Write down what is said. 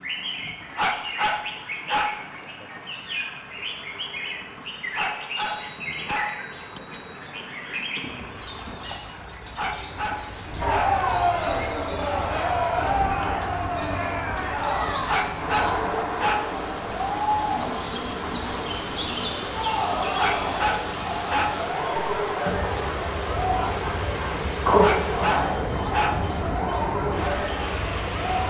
(no speech)